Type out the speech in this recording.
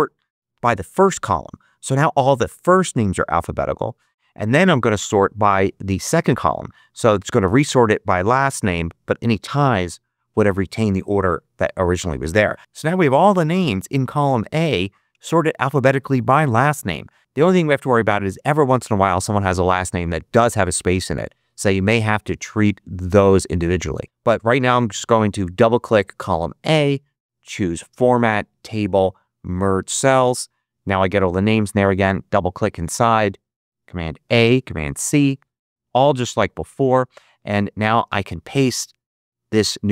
by the first column. So now all the first names are alphabetical. And then I'm going to sort by the second column. So it's going to resort it by last name, but any ties would have retained the order that originally was there. So now we have all the names in column A sorted alphabetically by last name. The only thing we have to worry about is every once in a while someone has a last name that does have a space in it. So you may have to treat those individually. But right now I'm just going to double click column A, choose Format, Table, Merge Cells. Now I get all the names there again. Double click inside, Command A, Command C, all just like before. And now I can paste this new